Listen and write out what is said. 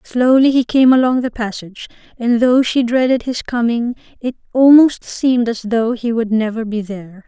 Slowly he came along the passage, and though she dreaded his coming, it almost seemed as though he would never be there.